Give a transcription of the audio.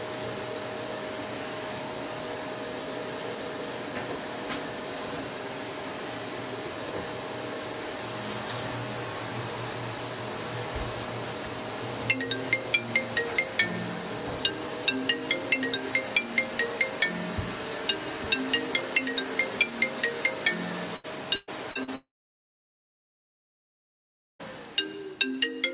(no speech)